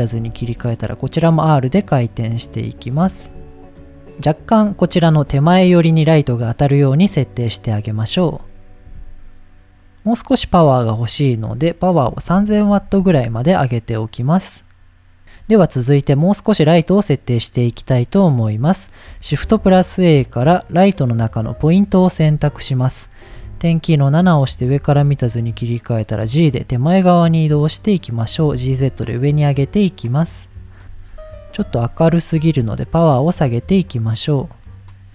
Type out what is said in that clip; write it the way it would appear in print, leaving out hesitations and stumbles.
図に切り替えたらこちらも R で回転していきます。若干こちらの手前寄りにライトが当たるように設定してあげましょう。もう少しパワーが欲しいのでパワーを 3000W ぐらいまで上げておきます。では続いてもう少しライトを設定していきたいと思います。シフトプラス A からライトの中のポイントを選択します。点キーの7を押して上から見た図に切り替えたら G で手前側に移動していきましょう。GZ で上に上げていきます。ちょっと明るすぎるのでパワーを下げていきましょう。